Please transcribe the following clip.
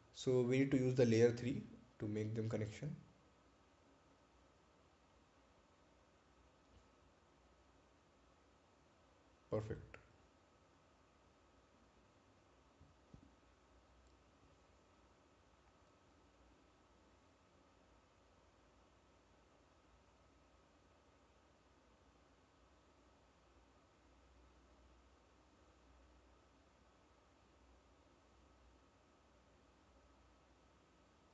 So we need to use the layer 3 to make them connection. Perfect.